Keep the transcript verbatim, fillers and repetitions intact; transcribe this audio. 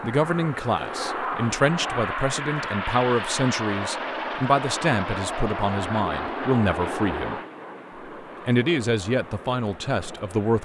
The governing class, entrenched by the precedent and power of centuries, and by the stamp it has put upon his mind, will never free him. And it is as yet the final test of the worth